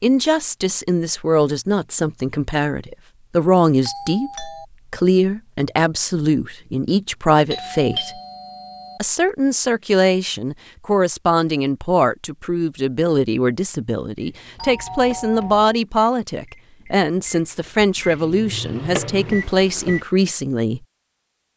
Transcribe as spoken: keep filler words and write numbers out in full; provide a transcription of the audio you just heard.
Injustice in this world is not something comparative. The wrong is deep, clear, and absolute in each private fate. A certain circulation, corresponding in part to proved ability or disability, takes place in the body politic, and since the French Revolution has taken place increasingly.